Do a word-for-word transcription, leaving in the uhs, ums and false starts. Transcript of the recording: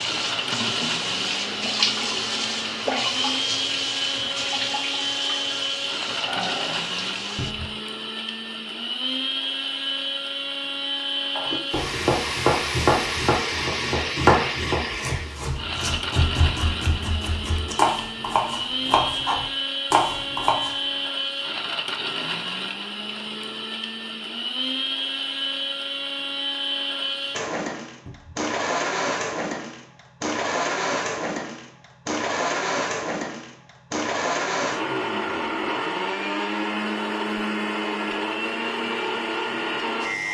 (no speech)